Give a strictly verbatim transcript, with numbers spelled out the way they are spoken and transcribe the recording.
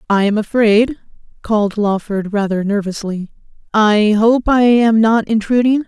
"I am afraid," called Lawford rather nervously. "I hope I am not intruding?"